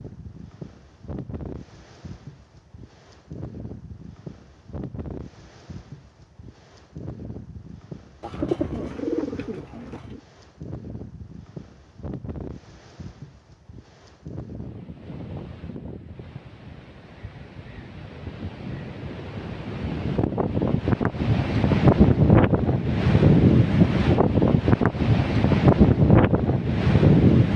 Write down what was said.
(no speech)